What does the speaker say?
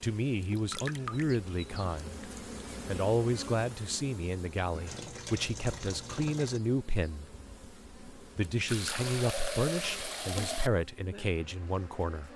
To me, he was unweariedly kind, and always glad to see me in the galley, which he kept as clean as a new pin, the dishes hanging up burnished, and his parrot in a cage in one corner.